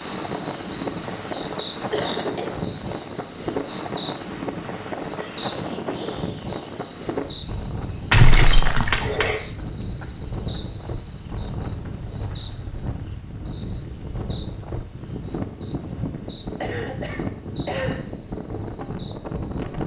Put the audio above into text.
(no speech)